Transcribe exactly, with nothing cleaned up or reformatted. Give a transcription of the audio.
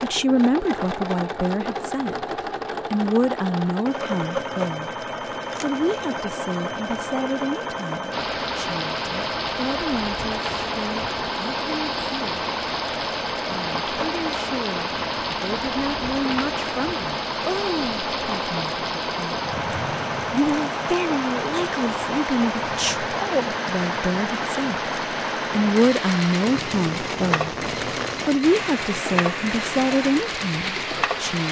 But she remembered what the white bear had said, and would on no account go. "What we have to say can be said at any time," she answered. The other answers were, "I cannot say." I am pretty sure they did not learn much from her. "Oh," cried the mother, "you will very likely sleeping with a troll," the white bear had said, and would on no account go. "What we have to say can be said at any time," she